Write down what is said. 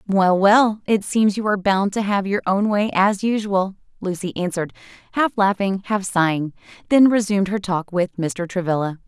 "Well, well, it seems you are bound to have your own way as usual," Lucy answered, half laughing, half sighing, then resumed her talk with Mr. Travilla.